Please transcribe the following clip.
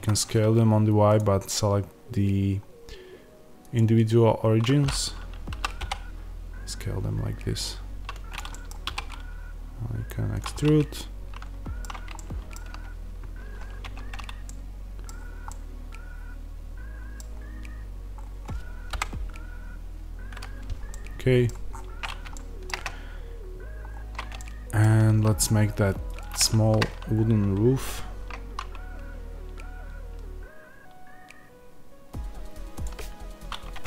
You can scale them on the Y, but select the individual origins. Scale them like this. You can extrude. Okay. And let's make that small wooden roof.